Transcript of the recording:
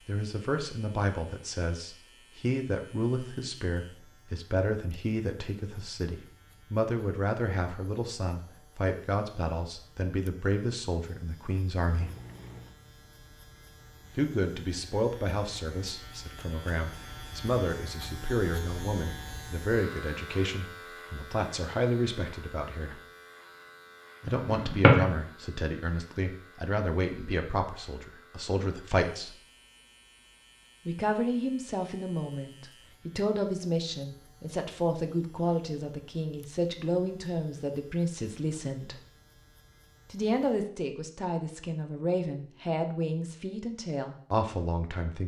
There is a verse in the Bible that says, "He that ruleth his spirit is better than he that taketh a city." Mother would rather have her little son fight God's battles than be the bravest soldier in the Queen's army. "Too good to be spoiled by house service," said Colonel Graham. "His mother is a superior young woman with a very good education, and the Platts are highly respected about here." "I don't want to be a drummer," said Teddy earnestly. "I'd rather wait and be a proper soldier, a soldier that fights." Recovering himself in a moment, he told of his mission and set forth the good qualities of the king in such glowing terms that the princes listened. To the end of the stick was tied the skin of a raven, head, wings, feet, and tail. "Awful long time thinking